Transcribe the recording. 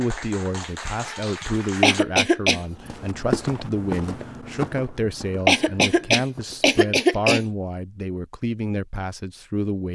With the oars, they passed out through the river Acheron, and trusting to the wind, shook out their sails, and with canvas spread far and wide, they were cleaving their passage through the waves.